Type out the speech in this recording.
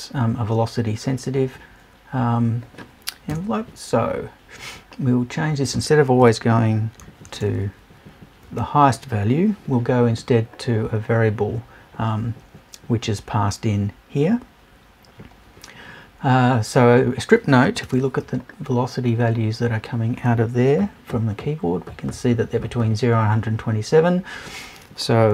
a velocity sensitive envelope. So we'll change this, instead of always going to the highest value, we'll go instead to a variable which is passed in here. So a script note, if we look at the velocity values that are coming out of there from the keyboard, we can see that they're between 0 and 127. So